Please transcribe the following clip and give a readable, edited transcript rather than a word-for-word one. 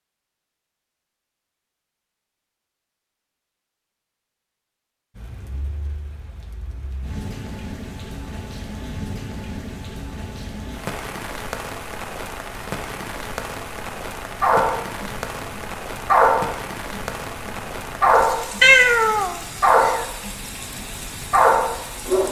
(no speech)